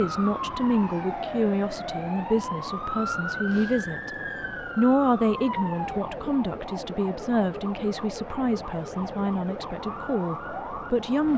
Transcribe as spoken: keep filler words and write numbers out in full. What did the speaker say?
is not to mingle with curiosity in the business of persons whom we visit, nor are they ignorant what conduct is to be observed in case we surprise persons by an unexpected call. But young